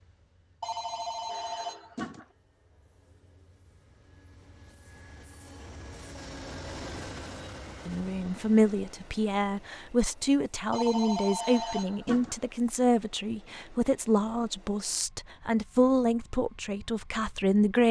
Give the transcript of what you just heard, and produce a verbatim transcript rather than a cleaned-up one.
Room familiar to Pierre, with two Italian windows opening into the conservatory, with its large bust and full-length portrait of Catherine the Great.